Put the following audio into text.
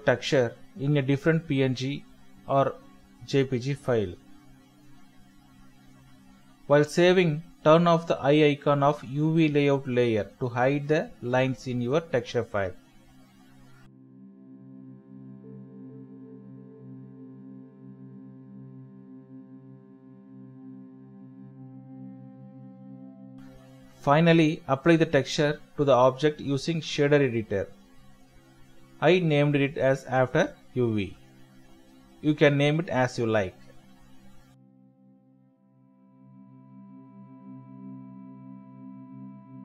texture in a different PNG or JPG file. While saving, turn off the eye icon of UV layout layer to hide the lines in your texture file. Finally, apply the texture to the object using shader editor. I named it as After UV. You can name it as you like.